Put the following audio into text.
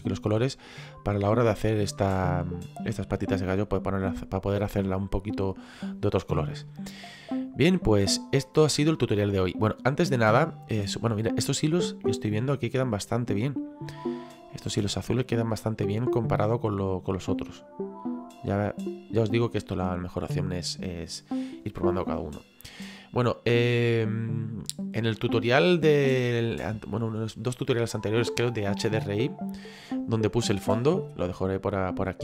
los colores para la hora de hacer estas patitas de gallo, para poder hacerla un poquito de otros colores. Bien, pues esto ha sido el tutorial de hoy. Bueno, antes de nada, bueno, mira, estos hilos que estoy viendo aquí quedan bastante bien. Estos hilos azules quedan bastante bien comparado con los otros. Ya os digo que esto, la mejor opción es ir probando cada uno. Bueno, en el tutorial bueno, los 2 tutoriales anteriores, creo, de HDRI, donde puse el fondo, lo dejaré por aquí.